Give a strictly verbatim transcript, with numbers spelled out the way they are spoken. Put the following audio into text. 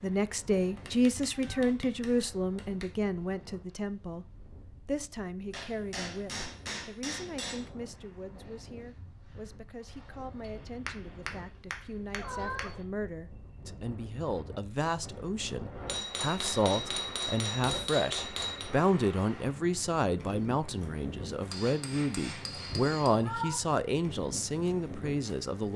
The next day, Jesus returned to Jerusalem and again went to the temple. This time he carried a whip. The reason I think Mister Woods was here was because he called my attention to the fact a few nights after the murder. And beheld a vast ocean, half salt and half fresh, bounded on every side by mountain ranges of red ruby, whereon he saw angels singing the praises of the